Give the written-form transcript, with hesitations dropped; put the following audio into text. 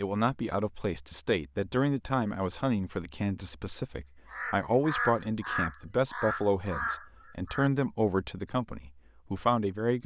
it will not be out of place to state that during the time I was hunting for the Kansas Pacific, I always brought into camp the best buffalo heads, and turned them over to the company, who found a very